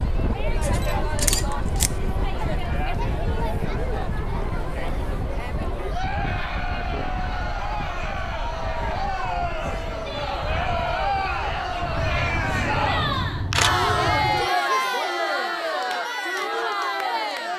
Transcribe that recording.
(no speech)